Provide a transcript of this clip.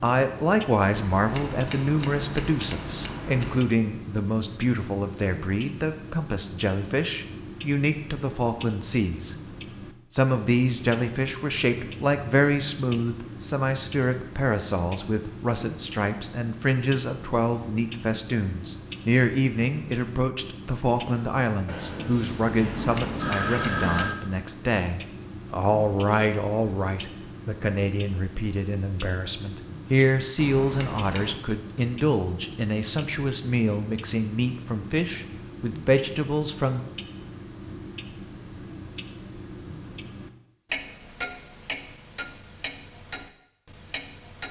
I likewise marveled at the numerous medusas, including the most beautiful of their breed, the compass jellyfish, unique to the Falkland Seas. Some of these jellyfish were shaped like very smooth, semi-spheric parasols with russet stripes and fringes of 12 neat festoons. Near evening it approached the Falkland Islands, whose rugged summits I recognized the next day. All right, the Canadian repeated in embarrassment. Here seals and otters could indulge in a sumptuous meal mixing meat from fish with vegetables from...